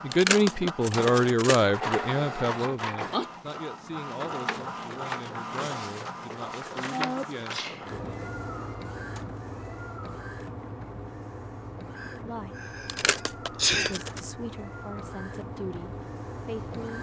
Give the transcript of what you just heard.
A good many people had already arrived, but Anna Pavlovna, not yet seeing all those things around in her drawing room, did not let the reading begin. Life was sweeter for a sense of duty, faithfully